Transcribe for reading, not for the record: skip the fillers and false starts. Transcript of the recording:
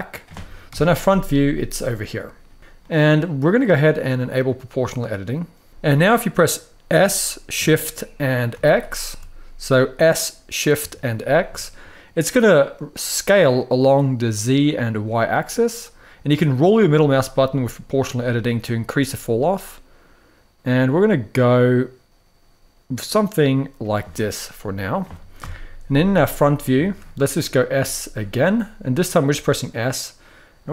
So in our front view, it's over here. And we're going to go ahead and enable proportional editing. And now if you press S, Shift, and X, so S, Shift, and X, it's going to scale along the Z and Y axis. And you can roll your middle mouse button with proportional editing to increase the fall off. And we're going to go with something like this for now. And then in our front view, let's just go S again. And this time we're just pressing S.